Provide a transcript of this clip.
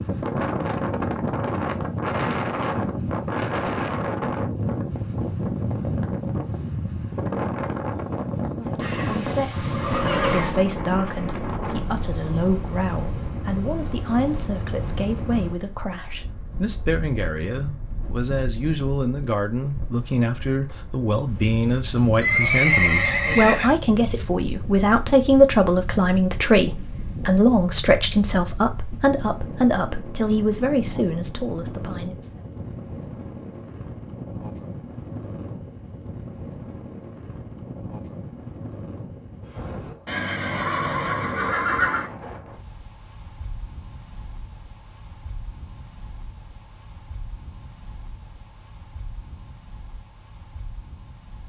His face darkened, he uttered a low growl, and one of the iron circlets gave way with a crash. Miss Berengaria was as usual in the garden, looking after the well-being of some white chrysanthemums. Well, I can get it for you, without taking the trouble of climbing the tree. And Long stretched himself up and up and up, till he was very soon as tall as the pine itself.